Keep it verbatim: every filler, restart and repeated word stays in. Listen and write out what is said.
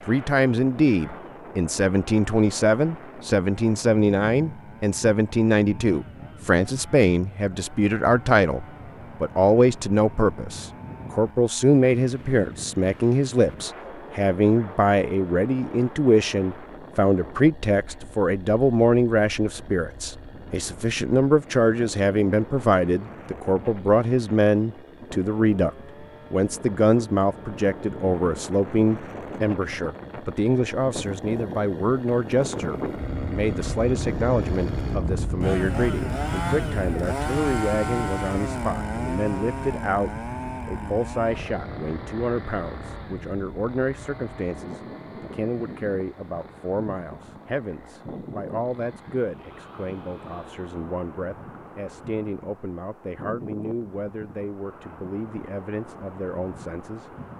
three times indeed, in seventeen twenty-seven, seventeen seventy-nine, and seventeen ninety-two. France and Spain have disputed our title, but always to no purpose. Corporal soon made his appearance, smacking his lips, having, by a ready intuition, found a pretext for a double morning ration of spirits. A sufficient number of charges having been provided, the corporal brought his men to the reduct, whence the gun's mouth projected over a sloping embouchure. But the English officers, neither by word nor gesture, made the slightest acknowledgement of this familiar greeting. In quick time, an artillery wagon was on the spot, and the men lifted out a full-size shot weighing two hundred pounds, which under ordinary circumstances the cannon would carry about four miles. Heavens, by all that's good, exclaimed both officers in one breath, as standing open-mouthed they hardly knew whether they were to believe the evidence of their own senses.